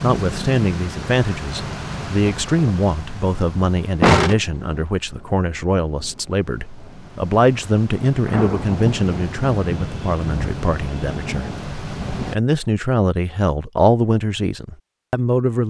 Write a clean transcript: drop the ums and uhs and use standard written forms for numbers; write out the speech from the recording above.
Notwithstanding these advantages, the extreme want both of money and ammunition under which the Cornish royalists labored obliged them to enter into a convention of neutrality with the parliamentary party in Devonshire, and this neutrality held all the winter season. A mode of relief